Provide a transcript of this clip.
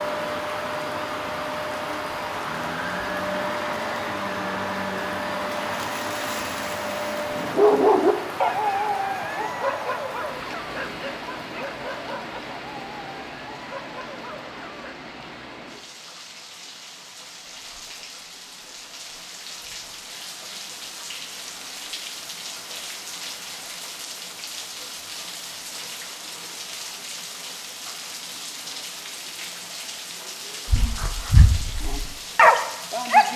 (no speech)